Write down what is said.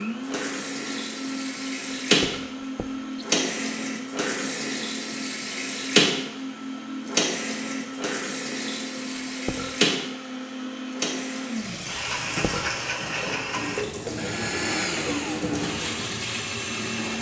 Ikan lagi.